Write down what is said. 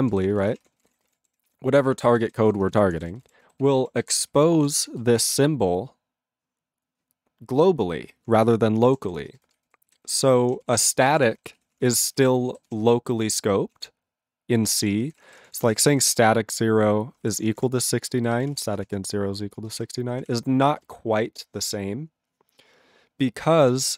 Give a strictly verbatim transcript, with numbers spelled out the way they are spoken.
assembly, right? Whatever target code we're targeting, will expose this symbol globally rather than locally. So a static is still locally scoped in C. It's like saying static zero is equal to sixty-nine, static int zero is equal to sixty-nine, is not quite the same, because